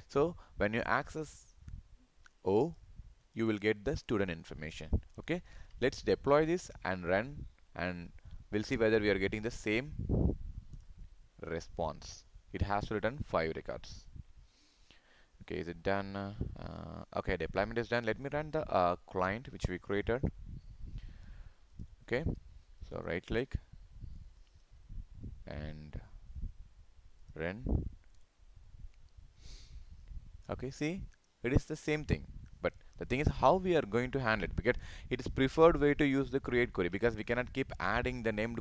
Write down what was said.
So when you access O, you will get the student information. Okay, let's deploy this and run, and we'll see whether we are getting the same response. It has to return 5 records. Okay, is it done? Okay, deployment is done. Let me run the client which we created. Okay, so right click and run. Okay, see, it is the same thing, but the thing is how we are going to handle it, because it is preferred way to use the create query, because we cannot keep adding the named